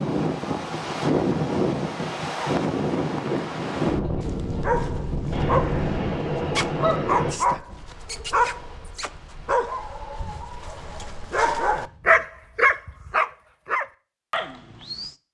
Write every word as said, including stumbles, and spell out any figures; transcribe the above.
(no speech)